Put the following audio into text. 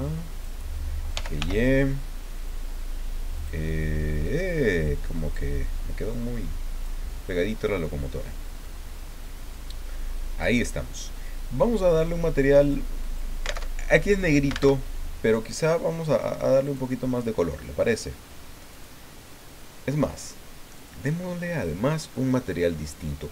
Bien. Como que me quedó muy pegadito la locomotora. Ahí estamos. Vamos a darle un material. Aquí es negrito, pero quizá vamos a darle un poquito más de color, ¿le parece? Es más, démosle además un material distinto.